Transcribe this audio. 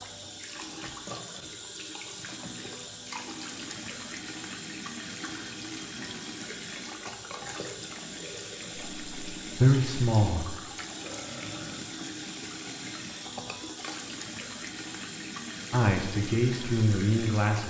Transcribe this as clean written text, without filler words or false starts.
Very small. Eyes to gaze through marine glasses.